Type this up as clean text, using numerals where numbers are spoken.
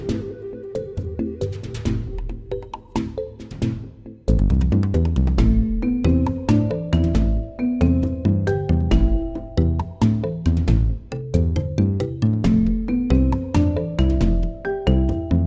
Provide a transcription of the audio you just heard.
(no speech)